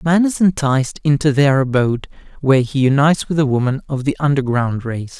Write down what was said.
Man is enticed into their abode, where he unites with a woman of the underground race.